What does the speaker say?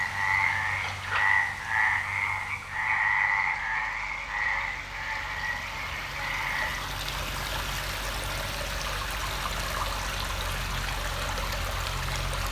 (no speech)